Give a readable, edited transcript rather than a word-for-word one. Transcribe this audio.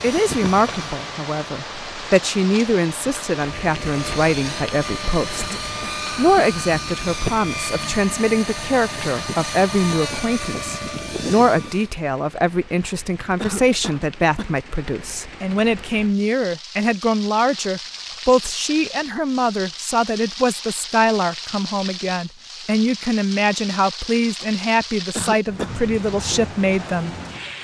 It is remarkable, however, that she neither insisted on Catherine's writing by every post, nor exacted her promise of transmitting the character of every new acquaintance, nor a detail of every interesting conversation that Bath might produce. And when it came nearer and had grown larger, both she and her mother saw that it was the Skylark come home again, and you can imagine how pleased and happy the sight of the pretty little ship made them.